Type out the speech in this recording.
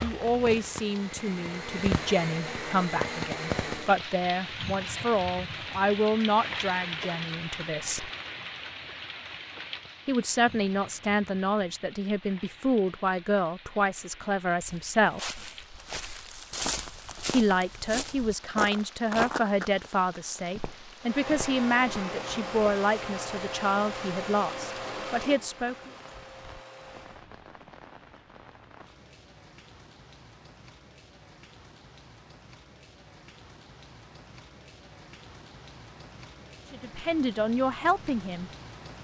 You always seem to me to be Jenny come back again. But there, once for all, I will not drag Jenny into this. He would certainly not stand the knowledge that he had been befooled by a girl twice as clever as himself. He liked her, he was kind to her for her dead father's sake, and because he imagined that she bore a likeness to the child he had lost. But he had spoken. She depended on your helping him.